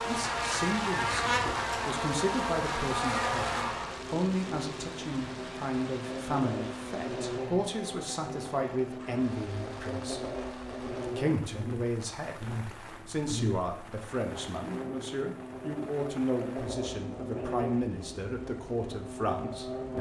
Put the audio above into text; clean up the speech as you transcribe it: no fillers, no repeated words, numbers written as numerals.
This singles was considered by the person only as a touching kind of family effect. Porteous was satisfied with envying the prince. The king turned away his head. Since you are a Frenchman, monsieur, you ought to know the position of a prime minister at the court of France.